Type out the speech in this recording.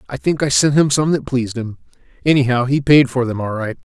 I think I sent him some that pleased him. Anyhow, he paid for them all right.